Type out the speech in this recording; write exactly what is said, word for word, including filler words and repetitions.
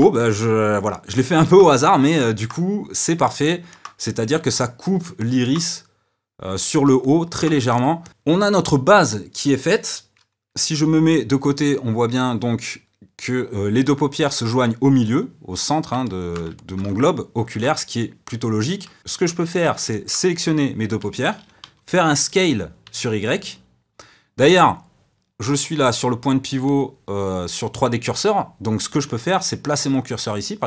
Bah je, voilà, je l'ai fait un peu au hasard, mais euh, du coup, c'est parfait. C'est-à-dire que ça coupe l'iris euh, sur le haut très légèrement. On a notre base qui est faite. Si je me mets de côté, on voit bien donc que euh, les deux paupières se joignent au milieu, au centre hein, de, de mon globe oculaire, ce qui est plutôt logique. Ce que je peux faire, c'est sélectionner mes deux paupières, faire un scale sur Y. D'ailleurs, je suis là sur le point de pivot euh, sur trois D curseurs. Donc ce que je peux faire, c'est placer mon curseur ici.